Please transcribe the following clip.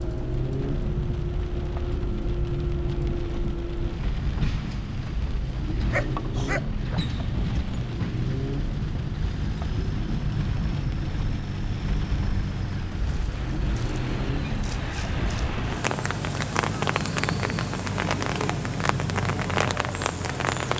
(no speech)